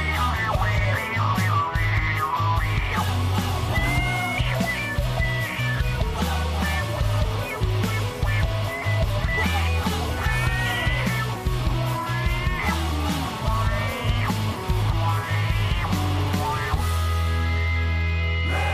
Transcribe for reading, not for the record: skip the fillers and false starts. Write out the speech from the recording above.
(no speech)